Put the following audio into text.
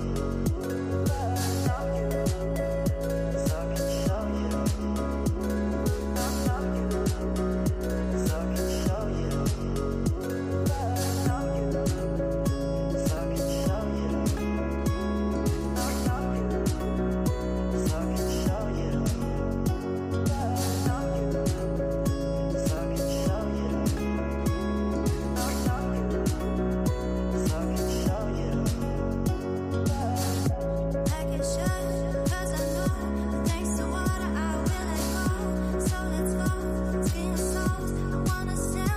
(no speech)